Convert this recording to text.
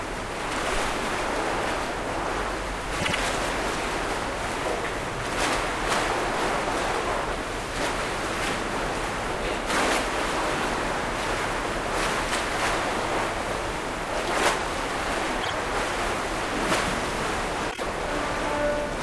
(no speech)